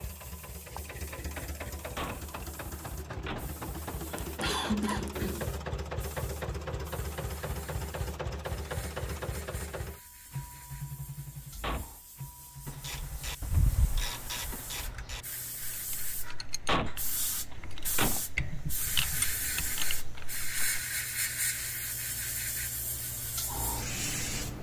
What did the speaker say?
(no speech)